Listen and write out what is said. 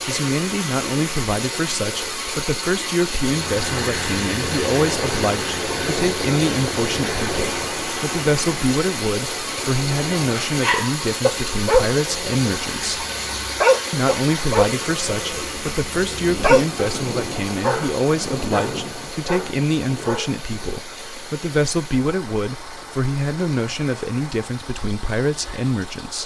His humanity not only provided for such, but the first European vessel that came in, he always obliged to take in the unfortunate people. Let the vessel be what it would, for he had no notion of any difference between pirates and merchants. Not only provided for such, but the first European vessel that came in, he always obliged to take in the unfortunate people. Let the vessel be what it would, for he had no notion of any difference between pirates and merchants.